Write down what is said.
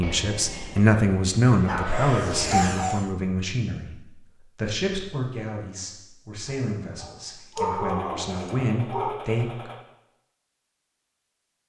ships, and nothing was known of the power of the steam for moving machinery. The ships or galleys were sailing vessels, and when there was no wind, they